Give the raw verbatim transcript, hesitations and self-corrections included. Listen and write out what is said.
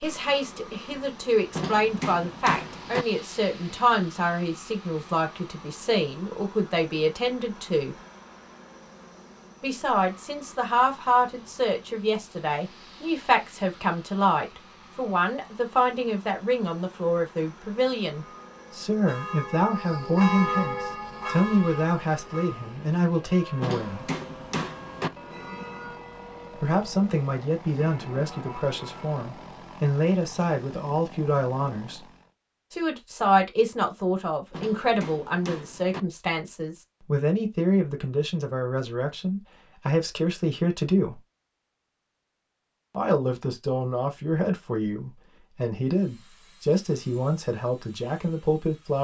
His haste, hitherto explained by the fact only at certain times are his signals likely to be seen, or could they be attended to. Besides, since the half-hearted search of yesterday, new facts have come to light. For one, the finding of that ring on the floor of the pavilion. Sir, if thou have borne him hence, tell me where thou hast laid him, and I will take him away. Perhaps something might yet be done to rescue the precious form, and lay it aside with all futile honours. Suicide is not thought of, incredible under the circumstances. With any theory of the conditions of our resurrection, I have scarcely here to do. I'll lift the stone off your head for you. And he did, just as he once had helped a Jack-in-the-pulpit flower